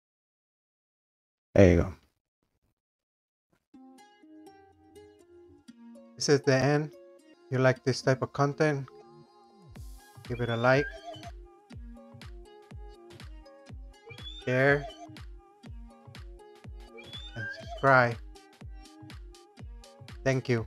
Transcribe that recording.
There you go. This is the end. If you like this type of content, give it a like, share, and subscribe. Thank you.